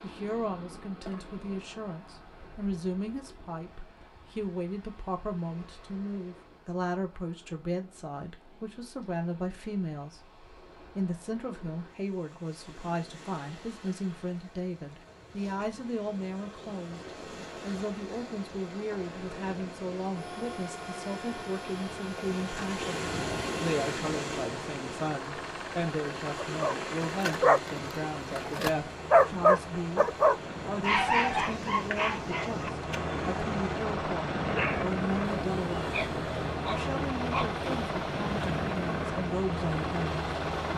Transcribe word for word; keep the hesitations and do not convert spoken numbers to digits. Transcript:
The Huron was content with the assurance, and resuming his pipe, he awaited the proper moment to move. The latter approached her bedside, which was surrounded by females, in the center of whom Hayward was surprised to find his missing friend David. The eyes of the old man were closed, as though the organs were wearied with having so long witnessed the selfish workings of human passion. They are colored by the same sun, and their just know will then touch in the grounds after death. Shall this be? Are they souls taken away of the just, like whom the Iroquois, or among the Delawares? Or shall we make their friends with palms and hands and robes on the ground?